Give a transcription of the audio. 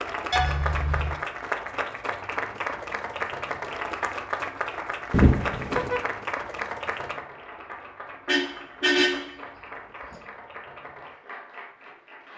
(no speech)